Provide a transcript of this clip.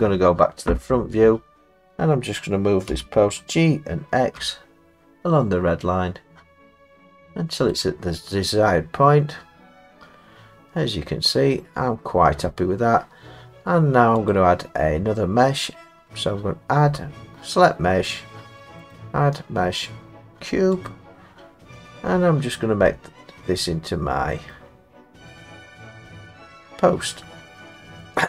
going to go back to the front view, and I'm just going to move this post G and X along the red line until it's at the desired point. As you can see, I'm quite happy with that. And now I'm going to add another mesh. So I'm going to add, select mesh, add mesh cube, and I'm just going to make this into my post.